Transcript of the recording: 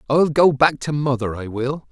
I'll go back to mother, I will.